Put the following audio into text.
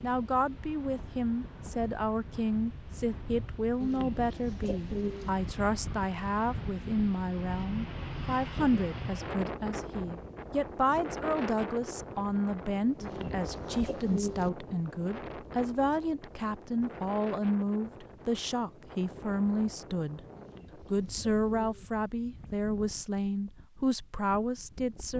"Now God be with him," said our king, "sith it will no better be. I trust I have, within my realm, 500 as good as he." Yet bides Earl Douglas on the bent, as chieftain stout and good, As valiant captain all unmoved, the shock he firmly stood. Good Sir Ralph Rabby there was slain, whose prowess did Sir